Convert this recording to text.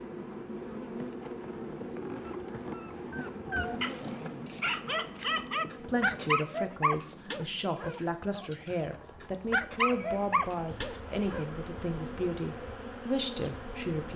A plentitude of freckles, a shock of lackluster hair that made poor Bob Barth anything but a thing of beauty. Wish to, she repeated.